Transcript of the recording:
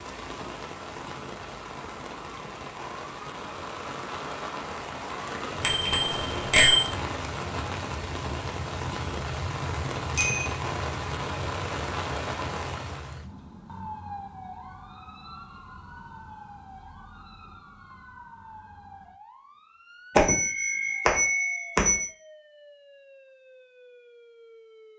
(no speech)